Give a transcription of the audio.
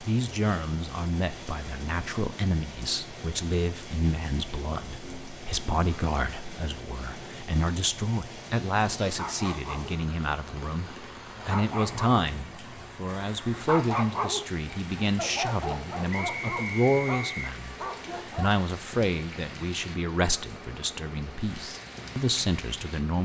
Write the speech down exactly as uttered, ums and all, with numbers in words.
These germs are met by their natural enemies, which live in man's blood, his bodyguard, as it were, and are destroyed. At last I succeeded in getting him out of the room, and it was time, for as we floated into the street he began shouting in a most uproarious manner, and I was afraid that we should be arrested for disturbing the peace. All the centers to their normal